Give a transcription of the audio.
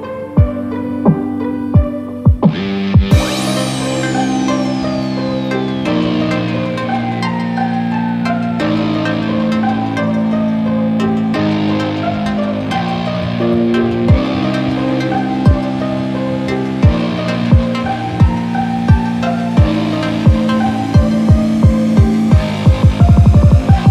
(no speech)